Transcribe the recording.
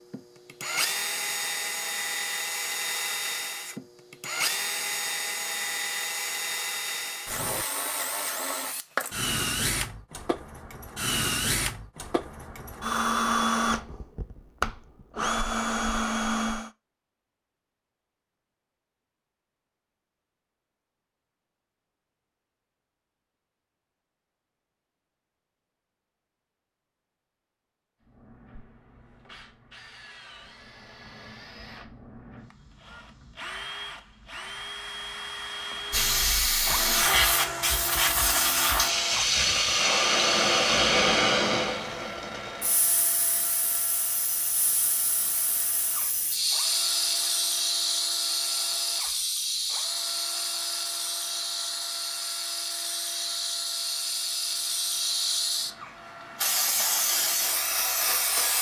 (no speech)